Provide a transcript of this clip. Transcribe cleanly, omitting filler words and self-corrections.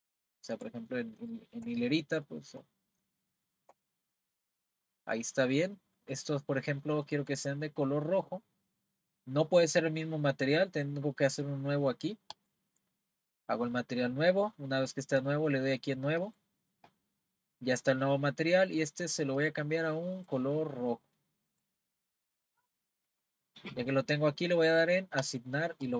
O sea, por ejemplo, en hilerita, pues ahí está bien. Estos, por ejemplo, quiero que sean de color rojo. No puede ser el mismo material, tengo que hacer un nuevo aquí. Hago el material nuevo. Una vez que esté nuevo, le doy aquí en nuevo. Ya está el nuevo material y este se lo voy a cambiar a un color rojo. Ya que lo tengo aquí, le voy a dar en asignar y lo